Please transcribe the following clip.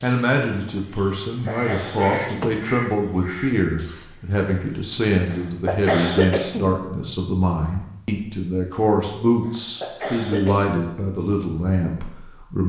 An imaginative person might have thought that they trembled with fear at having to descend into the heavy, dense darkness of the mine. Their feet, in their coarse boots, feebly lighted by the little lamp, were